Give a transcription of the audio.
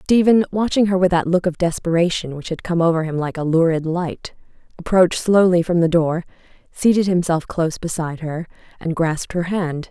Stephen, watching her with that look of desperation which had come over him like a lurid light, approached slowly from the door, seated himself close beside her, and grasped her hand,